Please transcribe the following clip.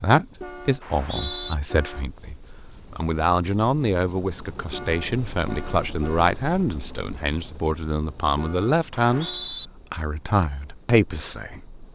"That is all," I said faintly, and with Algernon, the over-whisker crustacean, firmly clutched in the right hand, and Stonehenge supported in the palm of the left hand, I retired. Papers say